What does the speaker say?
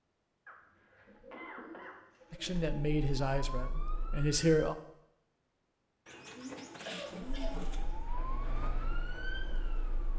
Action that made his eyes red and his hair up.